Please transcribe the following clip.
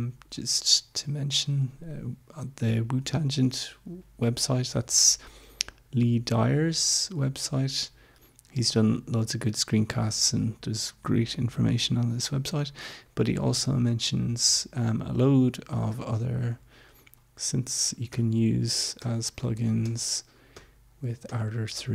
Just to mention the Wutangent website, that's Lee Dyer's website. He's done loads of good screencasts and there's great information on this website. But he also mentions a load of other synths you can use as plugins with Ardour 3.